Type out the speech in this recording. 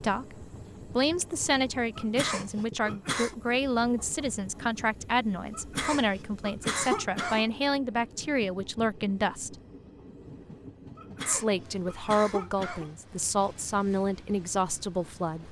Doc blames the sanitary conditions in which our gray-lunged citizens contract adenoids, pulmonary complaints, etc. by inhaling the bacteria which lurk in dust. Slaked and with horrible gulpings, the salt, somnolent, inexhaustible flood.